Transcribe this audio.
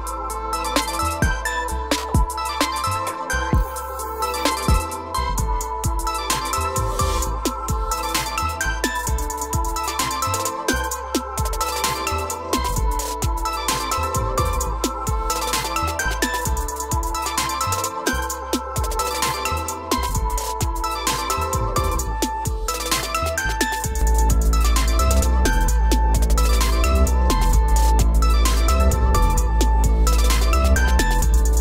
(no speech)